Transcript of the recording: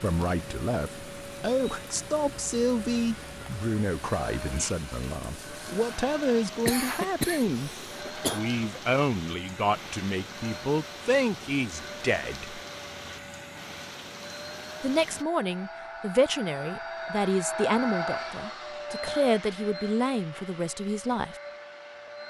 from right to left. "Oh, stop, Sylvie!" Bruno cried in sudden alarm. "Whatever is going to happen?" "We've only got to make people think he's dead." The next morning, the veterinary, that is, the animal doctor, declared that he would be lame for the rest of his life.